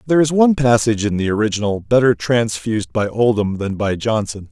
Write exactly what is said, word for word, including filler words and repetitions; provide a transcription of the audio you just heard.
There is one passage in the original better transfused by Oldham than by Johnson.